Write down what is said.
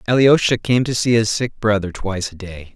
Alyosha came to see his sick brother twice a day.